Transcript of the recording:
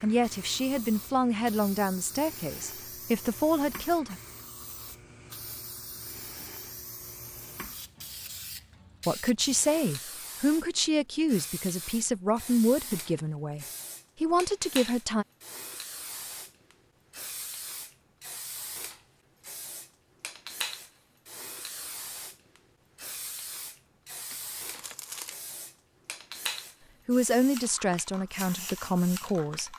And yet if she had been flung headlong down the staircase, if the fall had killed her, what could she say? Whom could she accuse because a piece of rotten wood had given away? He wanted to give her time. Who was only distressed on account of the common cause.